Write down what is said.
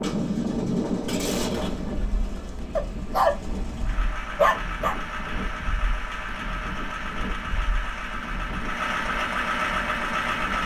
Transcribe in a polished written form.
(no speech)